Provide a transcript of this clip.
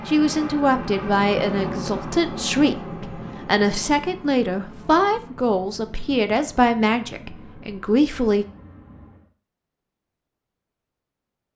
She was interrupted by an exultant shriek, and a second later 5 gulls appeared as by magic and gleefully